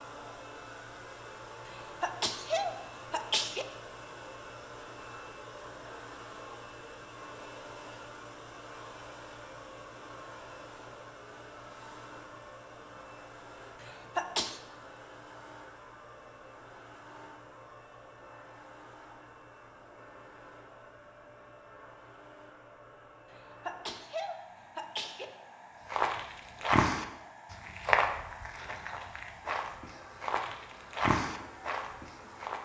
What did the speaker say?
(no speech)